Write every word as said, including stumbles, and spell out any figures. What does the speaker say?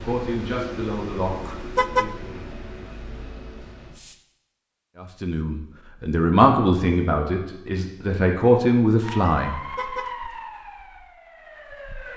Port in just below the lock. Afternoon, and the remarkable thing about it is that I caught him with a fly.